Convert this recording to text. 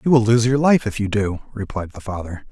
"You will lose your life if you do," replied the father.